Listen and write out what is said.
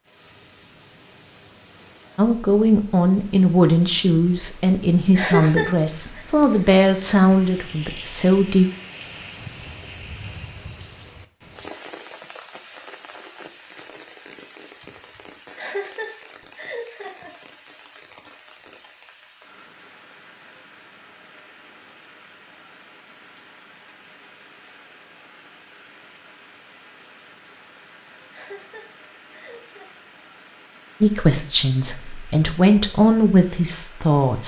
Now going on in wooden shoes and in his humble dress, for the bell sounded so deep. He questions and went on with his thoughts.